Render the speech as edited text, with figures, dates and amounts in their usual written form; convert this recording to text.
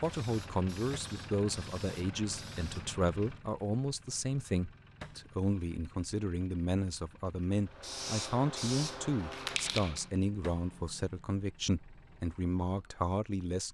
or to hold converse with those of other ages and to travel are almost the same thing. But only in considering the manners of other men, I found here, too, scarce any ground for settled conviction, and remarked hardly less